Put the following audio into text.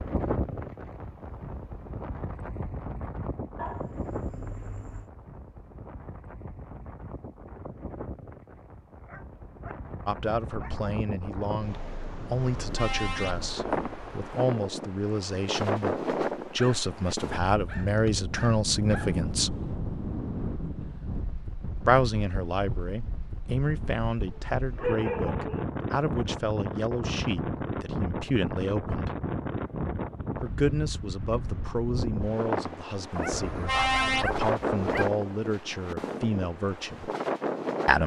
Hopped out of her plane, and he longed only to touch her dress, with almost the realization that Joseph must have had of Mary's eternal significance. Browsing in her library, Amory found a tattered gray book, out of which fell a yellow sheet that he impudently opened. Her goodness was above the prosy morals of the husband seeker, apart from the dull literature of female virtue.